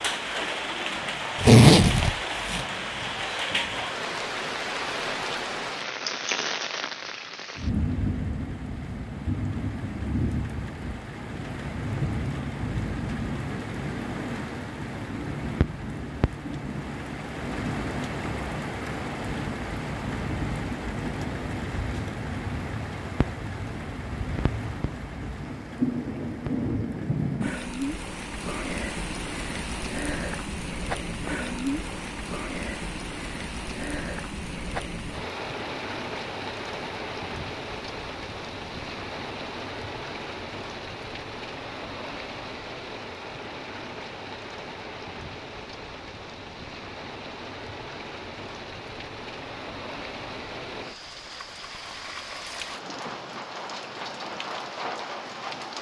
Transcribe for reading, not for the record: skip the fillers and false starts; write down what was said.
(no speech)